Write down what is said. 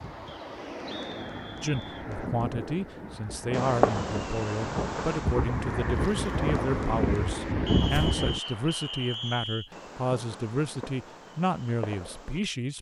of quantity, since they are incorporeal, but according to the diversity of their powers, and such diversity of matter causes diversity not merely of species,